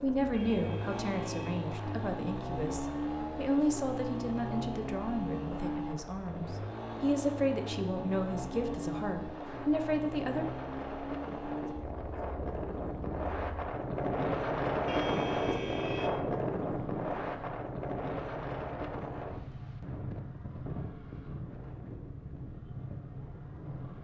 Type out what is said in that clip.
We never knew how Terence arranged about the incubus. We only saw that he did not enter the drawing room with it in his arms. He is afraid that she won't know his gift is a harp, and afraid that the other